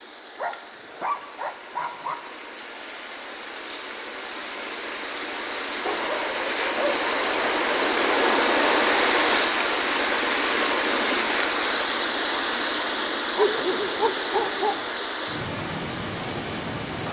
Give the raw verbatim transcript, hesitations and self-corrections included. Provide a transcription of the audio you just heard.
(no speech)